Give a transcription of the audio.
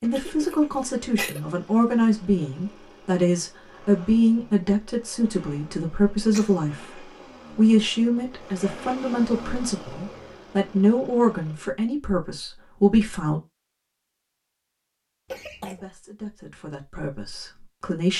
In the physical constitution of an organized being, that is, a being adapted suitably to the purposes of life, we assume it as a fundamental principle that no organ for any purpose will be found best adapted for that purpose. Clination